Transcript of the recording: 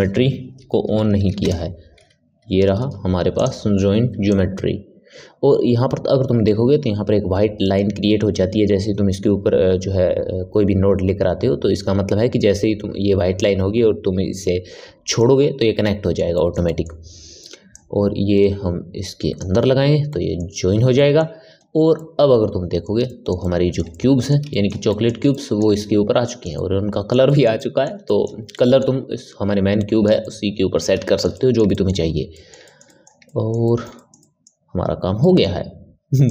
Geometry को on नहीं किया है। ये रहा हमारे पास जॉइंट ज्योमेट्री। और यहाँ पर अगर तुम देखोगे तो यहाँ पर एक वाइट लाइन क्रिएट हो जाती है जैसे तुम इसके ऊपर जो है कोई भी नोट लिख कर आते हो। तो इसका मतलब है कि जैसे ही तुम ये वाइट लाइन होगी और तुम इसे छोड़ोगे तो ये कनेक्ट हो जाएगा ऑटोमेटिक। और ये हम इसके अंदर लगाएंगे तो ये ज्वाइन हो जाएगा। और अब अगर तुम देखोगे तो हमारी जो क्यूब्स हैं यानी कि चॉकलेट क्यूब्स वो इसके ऊपर आ चुके हैं और उनका कलर भी आ चुका है। तो कलर तुम इस हमारे मेन क्यूब है उसी के ऊपर सेट कर सकते हो जो भी तुम्हें चाहिए। और हमारा काम हो गया है।